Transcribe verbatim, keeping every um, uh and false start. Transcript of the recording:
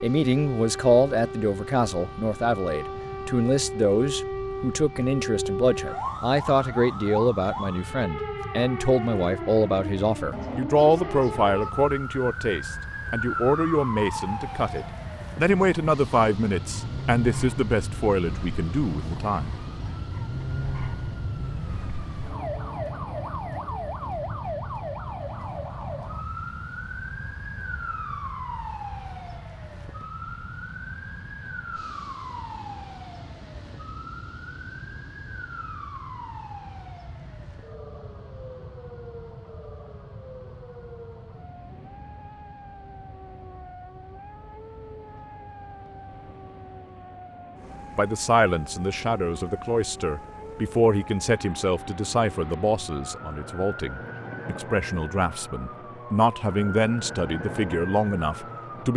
A meeting was called at the Dover Castle, North Adelaide, to enlist those who took an interest in bloodshed. I thought a great deal about my new friend, and told my wife all about his offer. You draw the profile according to your taste, and you order your mason to cut it. Let him wait another five minutes, and this is the best foliage we can do with the time. By the silence and the shadows of the cloister, before he can set himself to decipher the bosses on its vaulting. Expressional draftsman, not having then studied the figure long enough